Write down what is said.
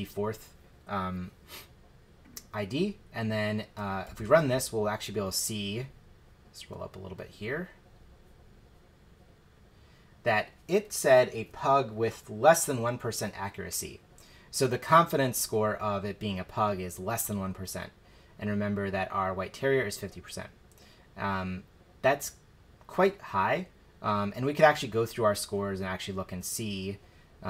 fourth ID. And then if we run this, we'll actually be able to see, scroll up a little bit here, that it said a pug with less than 1% accuracy. So the confidence score of it being a pug is less than 1%. And remember that our white terrier is 50%. That's quite high. And we could actually go through our scores and actually look and see